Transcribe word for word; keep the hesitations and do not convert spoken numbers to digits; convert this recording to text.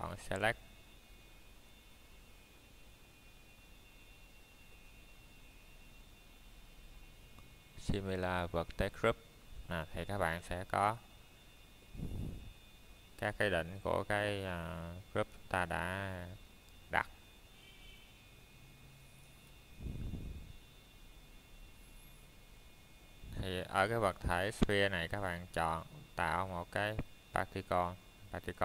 chọn select, similar vertex group. À, thì các bạn sẽ có các cái đỉnh của cái uh, group ta đã đặt. Thì ở cái vật thể sphere này các bạn chọn tạo một cái particle particle